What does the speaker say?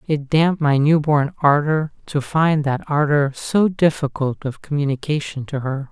It damped my newborn ardor to find that ardor so difficult of communication to her.